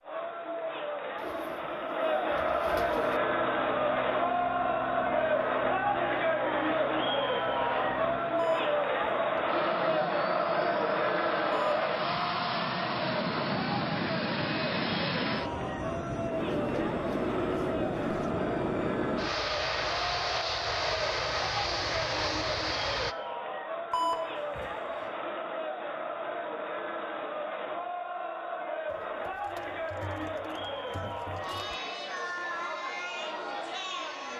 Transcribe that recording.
(no speech)